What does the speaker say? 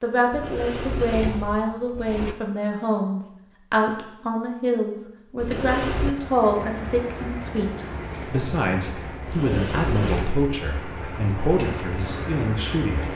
The rabbit led the way miles away from their homes, out on the hills where the grass grew tall and thick and sweet. Besides, he was an admirable poacher, and quoted for his skill in shooting.